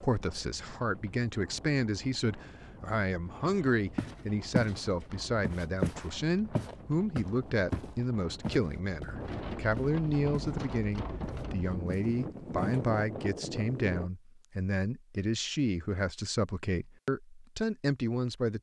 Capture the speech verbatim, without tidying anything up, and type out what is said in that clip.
Porthos's heart began to expand as he said, "I am hungry," and he sat himself beside Madame Truchen, whom he looked at in the most killing manner. The cavalier kneels at the beginning, the young lady by and by gets tamed down, and then it is she who has to supplicate her ten empty ones by the